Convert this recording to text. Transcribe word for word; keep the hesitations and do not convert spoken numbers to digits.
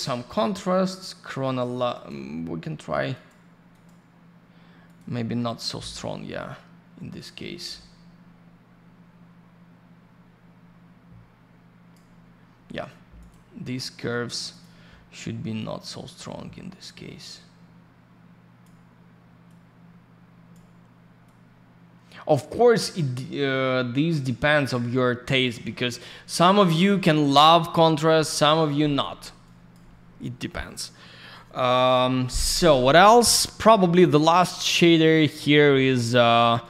some contrasts. Chronal, we can try. Maybe not so strong, yeah, in this case. Yeah, these curves should be not so strong in this case. Of course, it, uh, this depends on your taste, because some of you can love contrast, some of you not. It depends. Um, so what else? Probably the last shader here is uh,